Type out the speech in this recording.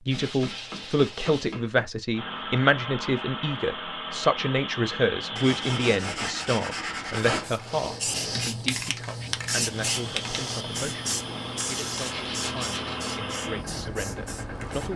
Beautiful, full of Celtic vivacity, imaginative and eager, such a nature as hers would in the end be starved and left her heart to be deeply touched and unless all her pent-up emotion did itself find in great surrender. Not all